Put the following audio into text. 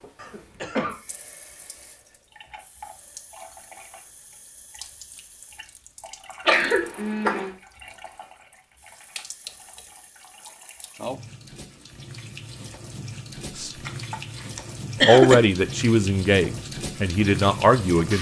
Oh. Already that she was engaged, and he did not argue against